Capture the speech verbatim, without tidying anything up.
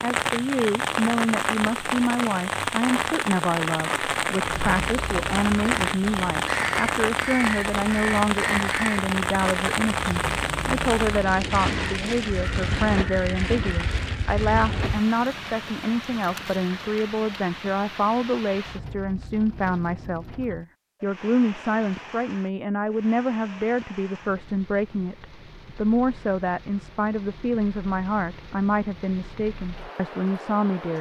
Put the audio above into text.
As for you, knowing that you must be my wife, I am certain of our love, which practice will animate with new life. After assuring her that I no longer entertained any doubt of her innocence, I told her that I thought the behavior of her friend very ambiguous. I laughed, and not expecting anything else but an agreeable adventure, I followed the lay sister and soon found myself here. Your gloomy silence frightened me, and I would never have dared to be the first in breaking it. The more so that, in spite of the feelings of my heart, I might have been mistaken. When you saw me, dear,